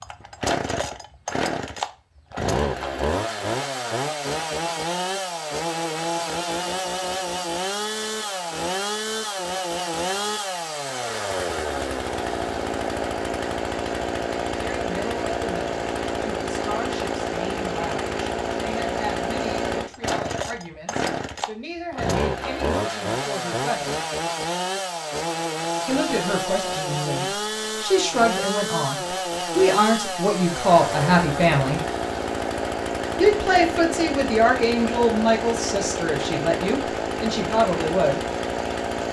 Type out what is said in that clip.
Neither had made any questions for her wedding. He looked at her questioningly. She shrugged and went on. We aren't what you call a happy family. You'd play footsie with the Archangel Michael's sister if she'd let you, and she probably would.